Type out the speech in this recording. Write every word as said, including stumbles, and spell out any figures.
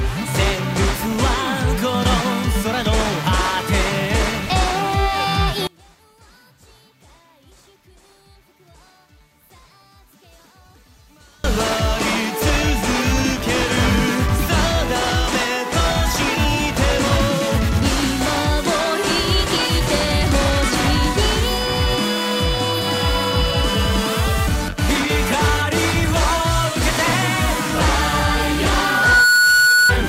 (no speech)